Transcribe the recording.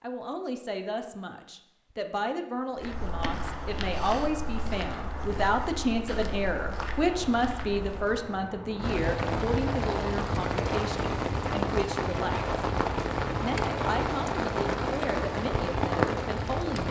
I will only say thus much, that by the vernal equinox it may always be found, without the chance of an error, which must be the first month of the year according to the lunar computation, and which would last. Nay, I confidently declare that many of them, and wholly